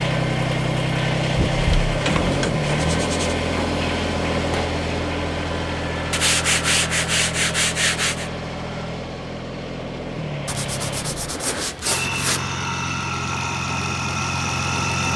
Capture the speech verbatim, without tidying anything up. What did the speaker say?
(no speech)